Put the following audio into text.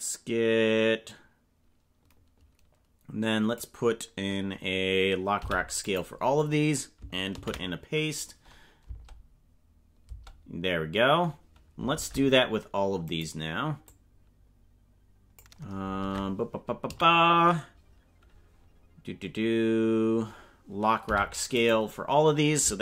skit. And then let's put in a lock rack scale for all of these and put in a paste. There we go. Let's do that with all of these now. Lock rack scale for all of these. So